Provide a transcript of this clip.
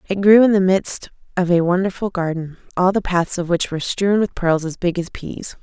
It grew in the midst of a wonderful garden, all the paths of which were strewn with pearls as big as peas.